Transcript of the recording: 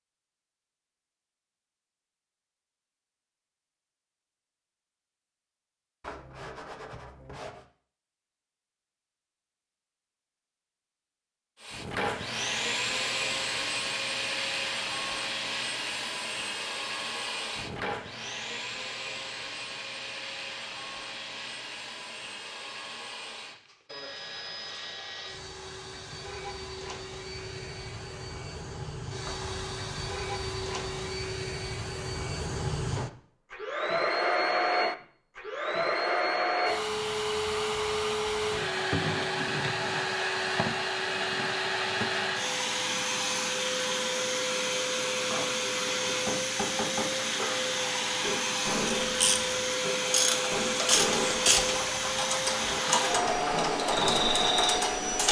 (no speech)